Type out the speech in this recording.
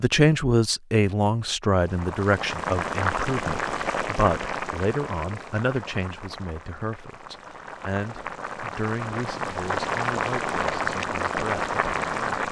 The change was a long stride in the direction of improvement, but later on, another change was made to Hereford's, and during recent years, only white races have been bred.